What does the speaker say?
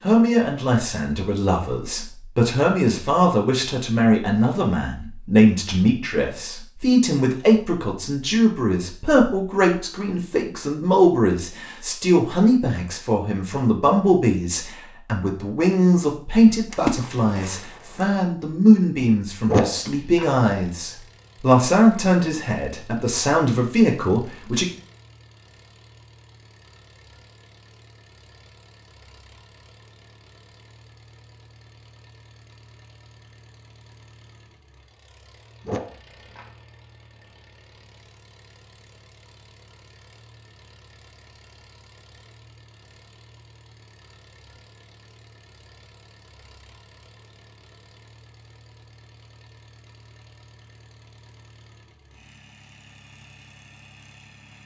Hermia and Lysander were lovers, but Hermia's father wished her to marry another man named Demetrius. "Feed him with apricots and dewberries, purple grapes, green figs, and mulberries. Steal honey bags for him from the bumblebees, and with the wings of painted butterflies fan the moonbeams from his sleeping eyes." Larsan turned his head at the sound of a vehicle which